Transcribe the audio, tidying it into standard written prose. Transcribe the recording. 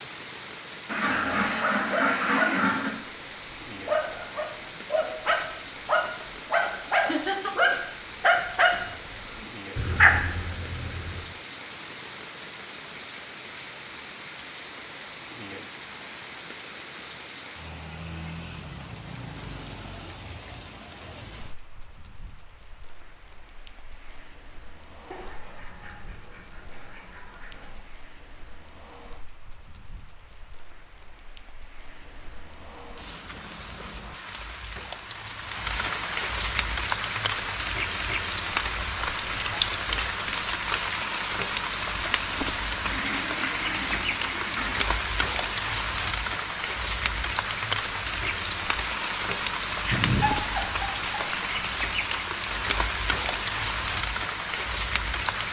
(no speech)